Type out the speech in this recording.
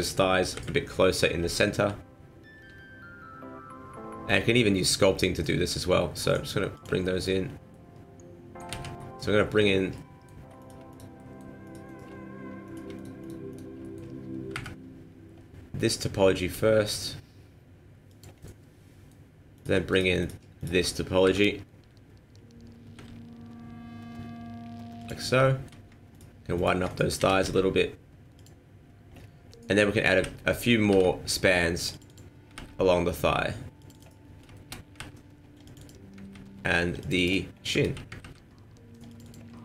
His thighs a bit closer in the center. And I can even use sculpting to do this as well. So I'm just going to bring those in. So I'm going to bring in this topology first. Then bring in this topology. Like so. Can widen up those thighs a little bit. And then we can add a few more spans along the thigh. And the shin.